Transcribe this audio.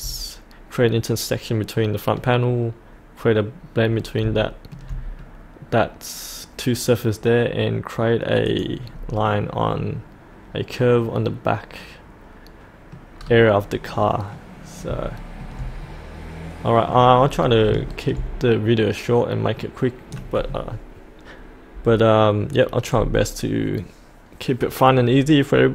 create intersection between the front panel, create a blend between that two surfaces there, and create a line on a curve on the back area of the car. So alright, I'll try to keep the video short and make it quick, but yeah, I'll try my best to keep it fun and easy for everybody.